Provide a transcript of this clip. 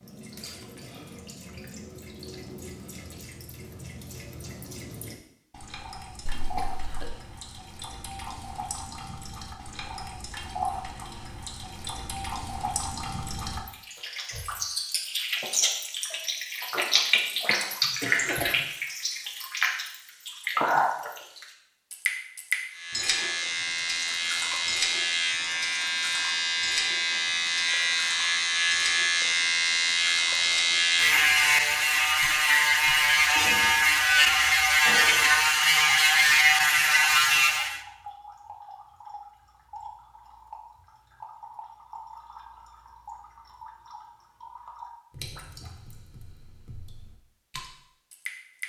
(no speech)